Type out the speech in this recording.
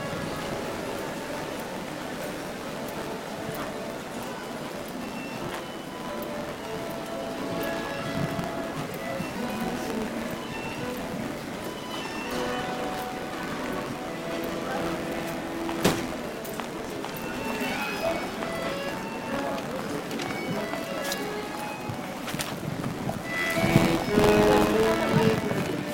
(no speech)